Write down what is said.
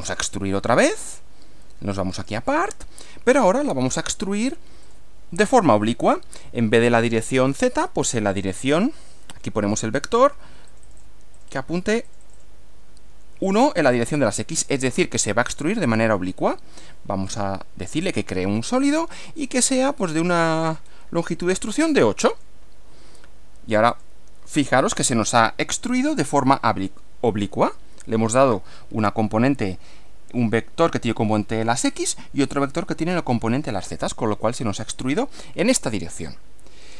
Vamos a extruir otra vez. Nos vamos aquí a Part, pero ahora la vamos a extruir de forma oblicua. En vez de la dirección Z, pues en la dirección, aquí ponemos el vector, que apunte 1 en la dirección de las X, es decir, que se va a extruir de manera oblicua. Vamos a decirle que cree un sólido y que sea pues de una longitud de extrusión de 8. Y ahora, fijaros que se nos ha extruido de forma oblicua. Le hemos dado una componente, un vector que tiene componente de las X y otro vector que tiene la componente de las Z, con lo cual se nos ha extruido en esta dirección.